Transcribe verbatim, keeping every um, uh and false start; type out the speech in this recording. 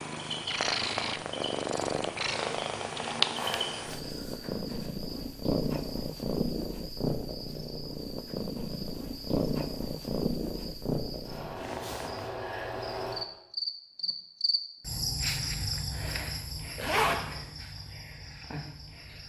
(no speech)